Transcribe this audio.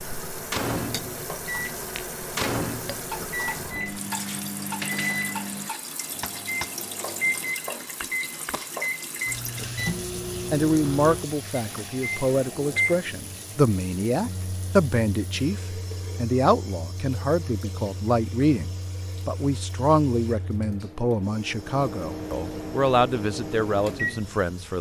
And a remarkable faculty of poetical expression. The maniac, the bandit chief, and the outlaw can hardly be called light reading, but we strongly recommend the poem on Chicago. We're allowed to visit their relatives and friends for